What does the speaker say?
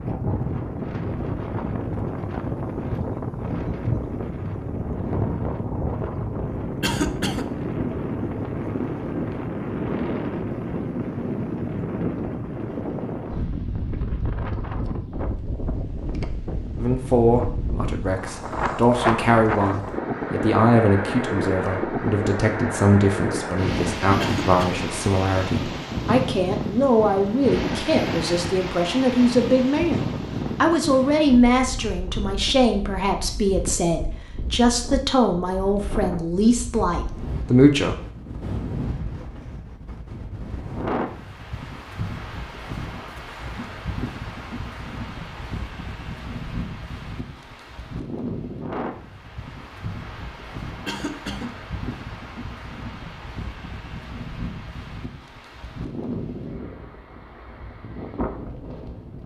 "4," muttered Rex. "Dalton, carry 1. Yet the eye of an acute observer would have detected some difference beneath this outward varnish of similarity. I really can't resist the impression that he's a big man. I was already mastering, to my shame perhaps be it said, just the tone my old friend least liked." The Moocher.